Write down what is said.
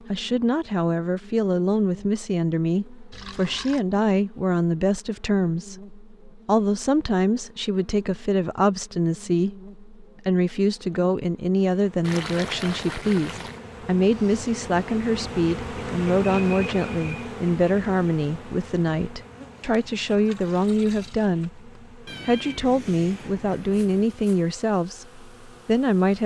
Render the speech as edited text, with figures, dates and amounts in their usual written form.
I should not, however, feel alone with Missy under me, for she and I were on the best of terms, although sometimes she would take a fit of obstinacy and refuse to go in any other than the direction she pleased. I made Missy slacken her speed and rode on more gently, in better harmony with the night. Try to show you the wrong you have done. Had you told me without doing anything yourselves, then I might